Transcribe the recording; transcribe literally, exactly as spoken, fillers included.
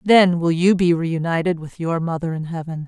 Then will you be reunited with your mother in heaven.